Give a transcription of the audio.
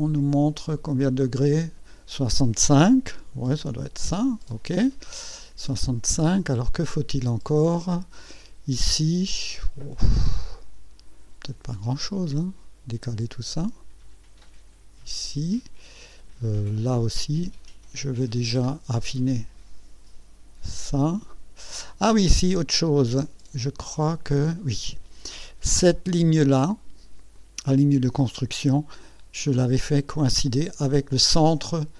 On nous montre combien de degrés? 65. Ouais, ça doit être ça. Ok. 65. Alors que faut-il encore? Ici, peut-être pas grand-chose. Hein. Décaler tout ça. Ici. Là aussi, je vais déjà affiner ça. Ah oui, ici, autre chose. Je crois que, oui. Cette ligne-là, la ligne de construction, je l'avais fait coïncider avec le centre